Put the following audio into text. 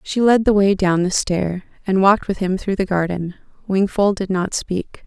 She led the way down the stair and walked with him through the garden. Wingfold did not speak.